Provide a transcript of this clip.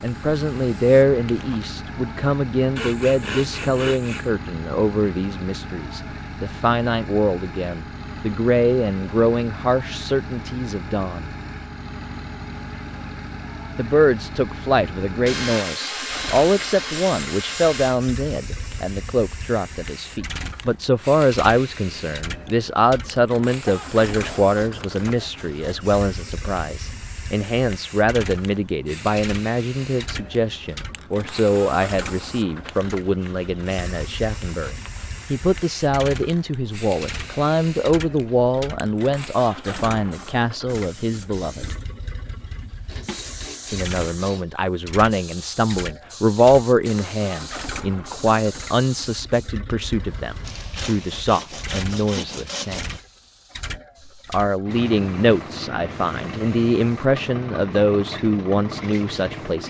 and presently there in the east would come again the red discoloring curtain over these mysteries, the finite world again, the gray and growing harsh certainties of dawn. The birds took flight with a great noise, all except one, which fell down dead, and the cloak dropped at his feet. But so far as I was concerned, this odd settlement of pleasure squatters was a mystery as well as a surprise, enhanced rather than mitigated by an imaginative suggestion, or so I had received from the wooden-legged man at Shappenburg. He put the salad into his wallet, climbed over the wall, and went off to find the castle of his beloved. In another moment I was running and stumbling, revolver in hand, in quiet, unsuspected pursuit of them, through the soft and noiseless sand. Are leading notes, I find, in the impression of those who once knew such places.